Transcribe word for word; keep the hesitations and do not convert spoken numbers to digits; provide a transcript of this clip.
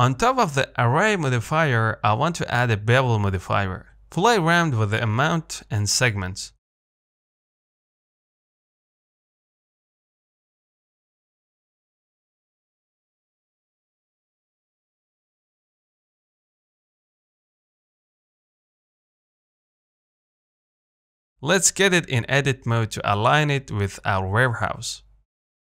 On top of the array modifier, I want to add a bevel modifier, play around with the amount and segments. Let's get it in edit mode to align it with our warehouse.